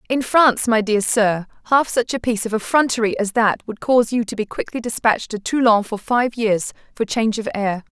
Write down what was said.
In France, my dear sir, half such a piece of effrontery as that would cause you to be quickly dispatched to Toulon for 5 years for change of air.